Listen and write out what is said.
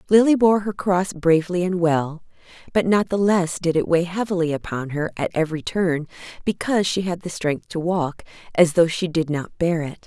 Lily bore her cross bravely and well, but not the less did it weigh heavily upon her at every turn, because she had the strength to walk as though she did not bear it.